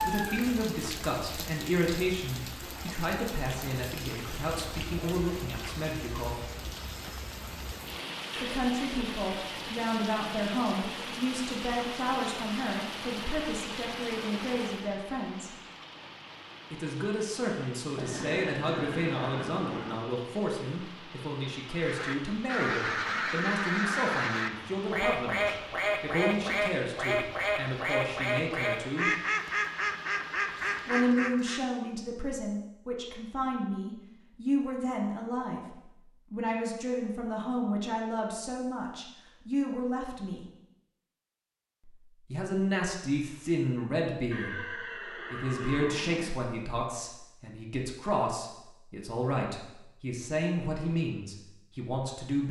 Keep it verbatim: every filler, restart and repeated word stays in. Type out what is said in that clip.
With a feeling of disgust and irritation, he tried to pass in at the gate without speaking or looking at Smerdlíkov. The country people, round about their home, used to beg flowers from her for the purpose of decorating the graves of their friends. It is good as certain, so to say, that Agrafena Alexandrovna will force him, if only she cares to, to marry her. The master himself, I mean, Fyodor Pavlovich. If only she cares to, and of course she may care to. When the moon shone into the prison which confined me, you were then alive. When I was driven from the home which I loved so much, you were left me. He has a nasty, thin, red beard. If his beard shakes when he talks, and he gets cross, it's all right. He is saying what he means. He wants to do